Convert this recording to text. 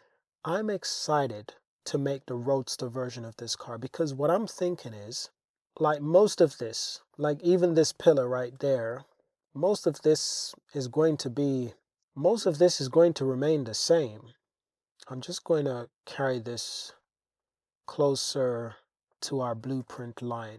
I'm excited to make the Roadster version of this car, because what I'm thinking is, like most of this, like even this pillar right there, most of this is going to remain the same. I'm just going to carry this closer to our blueprint line.